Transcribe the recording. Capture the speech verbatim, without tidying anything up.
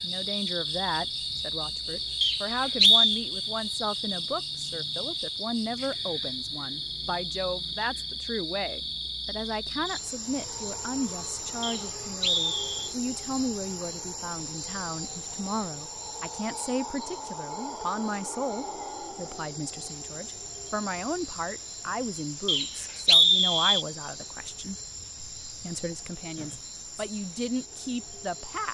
No danger of that, said Rochford, for how can one meet with oneself in a book, Sir Philip, if one never opens one? By Jove, that's the true way. But as I cannot submit to your unjust charge of humility, will you tell me where you are to be found in town, and tomorrow? I can't say particularly, upon my soul, replied Mister Saint George. For my own part, I was in boots, so you know I was out of the question, answered his companions. But you didn't keep the pack.